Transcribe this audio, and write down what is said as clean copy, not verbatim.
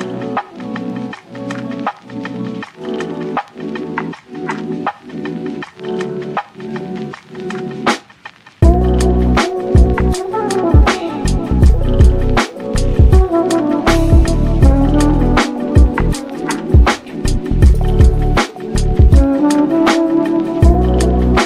(no speech)